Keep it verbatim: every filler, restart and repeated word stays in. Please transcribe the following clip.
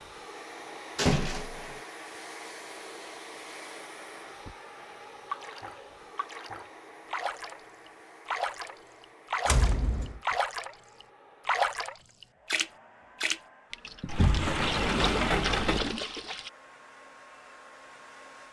(no speech)